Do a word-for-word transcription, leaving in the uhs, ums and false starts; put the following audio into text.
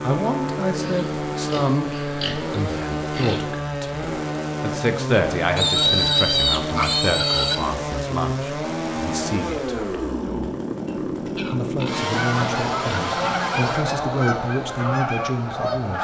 I want, I said, some... and then thought of it. At six thirty, I had just finished dressing after my third course master's lunch. The sea theatre. On the floats of the long short boat, one traces the road by which they made their journeys at war.